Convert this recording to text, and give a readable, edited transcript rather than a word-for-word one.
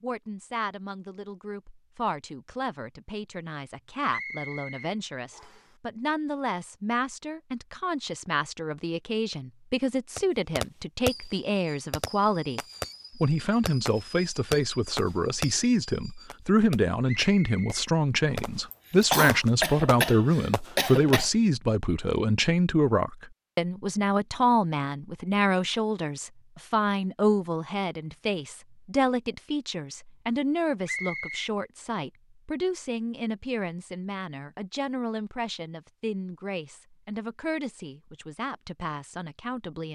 Wharton sat among the little group, far too clever to patronize a cat, let alone a venturist, but nonetheless master and conscious master of the occasion, because it suited him to take the airs of equality. When he found himself face to face with Cerberus, he seized him, threw him down, and chained him with strong chains. This rashness brought about their ruin, for they were seized by Pluto and chained to a rock. Was now a tall man with narrow shoulders, a fine oval head and face, delicate features, and a nervous look of short sight, producing in appearance and manner a general impression of thin grace and of a courtesy which was apt to pass unaccountably